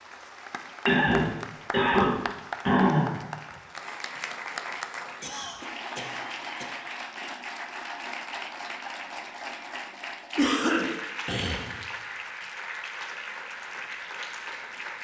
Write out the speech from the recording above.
(no speech)